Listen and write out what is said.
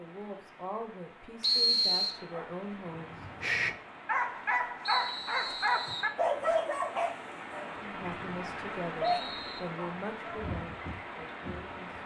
The wolves all went peacefully back to their own homes. Happiness together, and were much beloved.